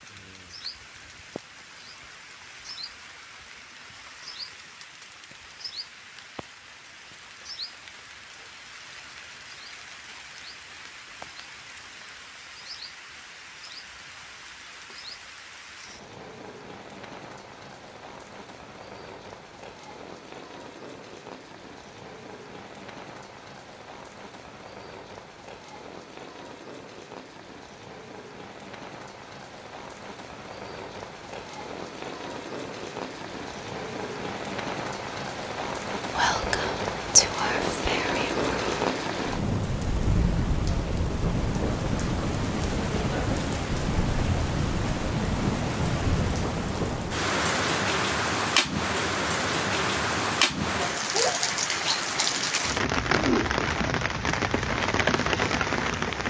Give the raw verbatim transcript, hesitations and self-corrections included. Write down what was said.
(no speech)